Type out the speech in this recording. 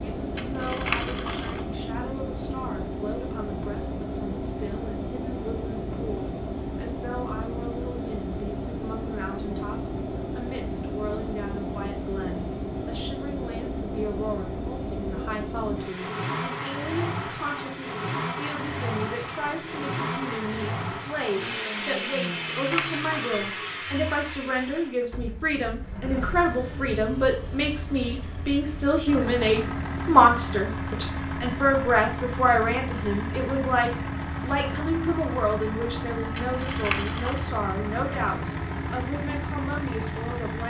It was as though I were the shining shadow of a star afloat upon the breast of some still and hidden woodland pool, as though I were a little wind dancing among the mountain tops, a mist whirling down a quiet glen, a shimmering lance of the aurora pulsing in the high solitudes, an alien consciousness concealed within me that tries to make the human me a slave that waits to overcome my will, and if I surrender gives me freedom, an incredible freedom, but makes me, being still human, a monster. And for a breath, before I ran to him, it was like light coming from a world in which there was no disorder, no sorrow, no doubts, a rhythmic, harmonious world of light